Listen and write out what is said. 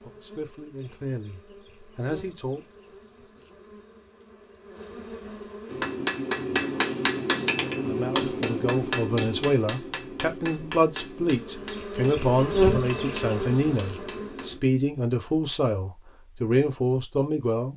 talked swiftly and clearly, and as he talked, the mouth of the Gulf of Venezuela, Captain Blood's fleet came upon the belated Santo Nino, speeding under full sail to reinforce Don Miguel